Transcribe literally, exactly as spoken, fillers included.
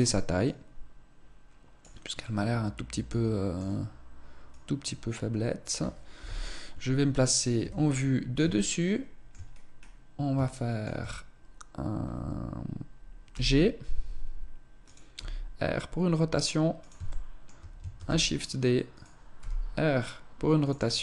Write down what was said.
sa taille, puisqu'elle m'a l'air un tout petit peu euh, tout petit peu faiblette. Je vais me placer en vue de dessus. On va faire un G, R pour une rotation, un Shift D, R pour une rotation.